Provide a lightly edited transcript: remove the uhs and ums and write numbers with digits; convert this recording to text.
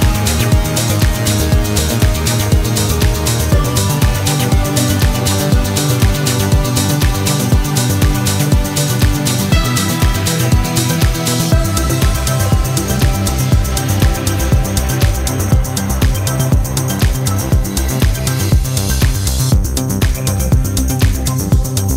(no speech)